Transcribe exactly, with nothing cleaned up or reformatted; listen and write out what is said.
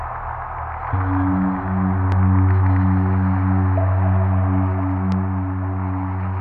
(no speech)